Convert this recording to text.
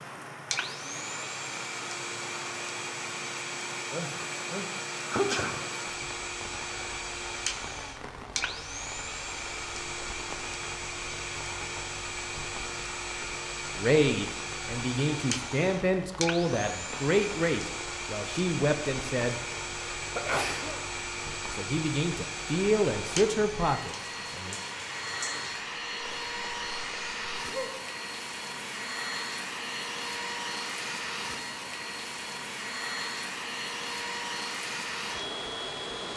Raid, and began to stamp and scold at a great rate, while she wept and said, so he began to feel and search her pockets.